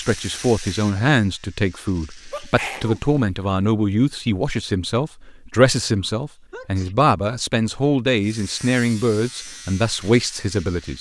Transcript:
stretches forth his own hands to take food. But to the torment of our noble youths, he washes himself, dresses himself, and his barber spends whole days in snaring birds and thus wastes his abilities.